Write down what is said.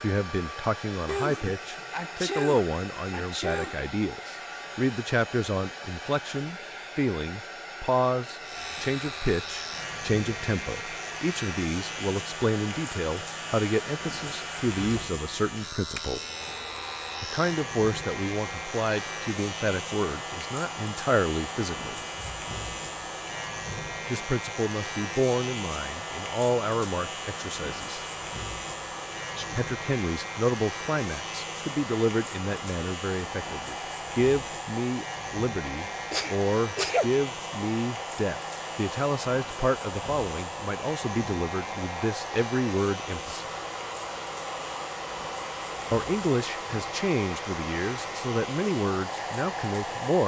If you have been talking on a high pitch, take a low one on your emphatic ideas. Read the chapters on inflection, feeling, pause, change of pitch, change of tempo. Each of these will explain in detail how to get emphasis through the use of a certain principle. The kind of force that we want applied to the emphatic word is not entirely physical. This principle must be borne in mind in all our marked exercises. Patrick Henry's notable climax could be delivered in that manner very effectively. Give me liberty, or give me death. The italicized part of the following might also be delivered with this every word emphasis. Our English has changed with the years so that many words now connote more